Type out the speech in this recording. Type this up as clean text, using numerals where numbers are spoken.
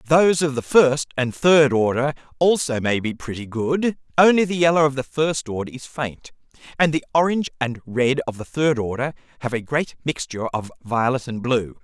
Those of the first and third order also may be pretty good, only the yellow of the first order is faint, and the orange and red of the third order have a great mixture of violet and blue.